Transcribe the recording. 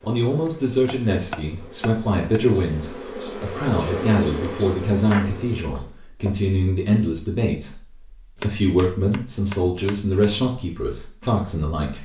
On the almost deserted Nevsky, swept by a bitter wind, a crowd had gathered before the Kazan Cathedral, continuing the endless debate. A few workmen, some soldiers, and the rest shopkeepers, clerks and the like.